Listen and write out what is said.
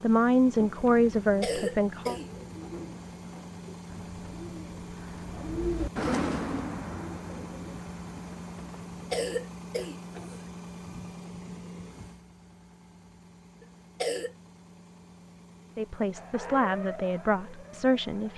The mines and quarries of Earth have been called. They placed the slab that they had brought. Assertion, if